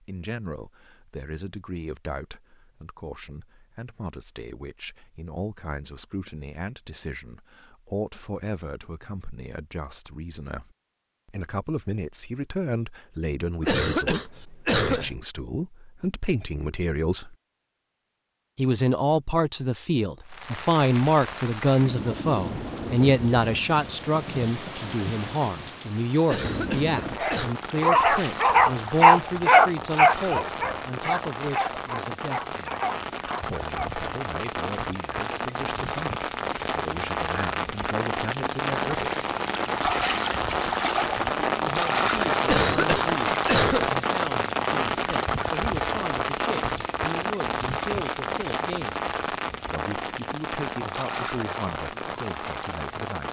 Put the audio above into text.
In general there is a degree of doubt and caution and modesty which, in all kinds of scrutiny and decision, ought for ever to accompany a just reasoner. In a couple of minutes he returned, laden with easel, sketching stool, and painting materials. He was in all parts of the field, a fine mark for the guns of the foe, and yet not a shot struck him to do him harm. In New York, the act, in clear print, was borne through the streets on a pole, on top of which was a death stand. Formerly people may feel we have extinguished the sun, or the wishes of man control the planets in their orbits. If you would take in about the full 100, don't take him out for the night.